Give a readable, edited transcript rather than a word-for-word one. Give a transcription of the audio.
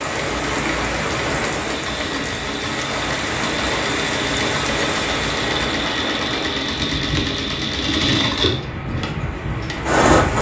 (no speech)